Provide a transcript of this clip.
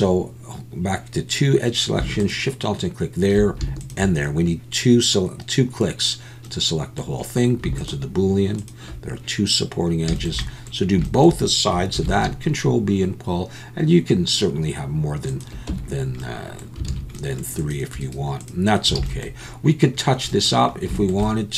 So back to 2 edge selections, Shift Alt and click there and there. We need 2 clicks to select the whole thing because of the Boolean. There are 2 supporting edges. So do both the sides of that, Control B and pull, and you can certainly have more than 3 if you want, and that's okay. We could touch this up if we wanted